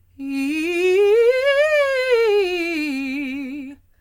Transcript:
(no speech)